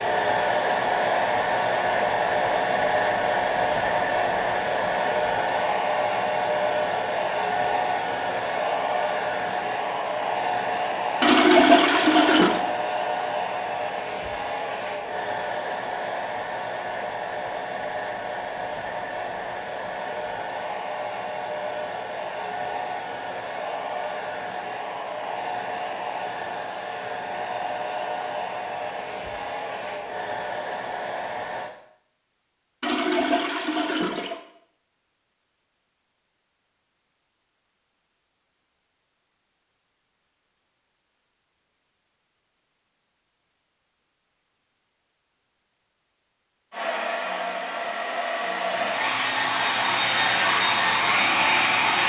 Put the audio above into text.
(no speech)